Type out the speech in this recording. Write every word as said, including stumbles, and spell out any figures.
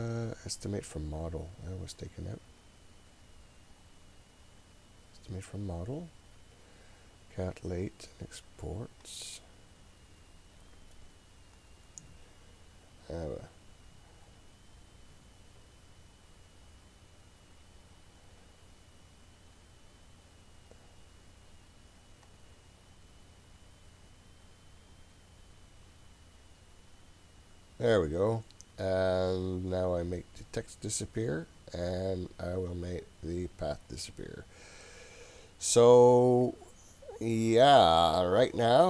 Uh, estimate from model. That was taken out. Estimate from model. Cat late exports. Uh, There we go. And now I make the text disappear, and I will make the path disappear. So, yeah, right now